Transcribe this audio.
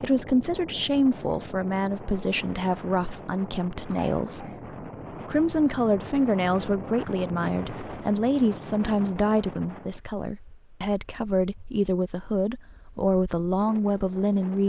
It was considered shameful for a man of position to have rough, unkempt nails. Crimson-colored fingernails were greatly admired, and ladies sometimes dyed them this color. The head covered either with a hood or with a long web of linen